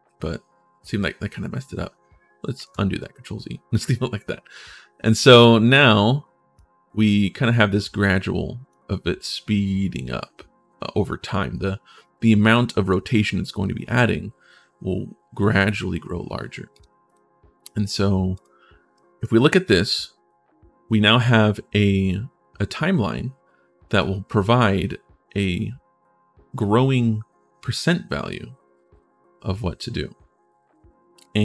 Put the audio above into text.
but it seemed like that kind of messed it up. Let's undo that, Control-Z. Let's leave it like that. And so now we kind of have this gradual of it speeding up over time. The amount of rotation it's going to be adding will gradually grow larger. And so if we look at this, we now have a timeline that will provide a growing percent value of what to do.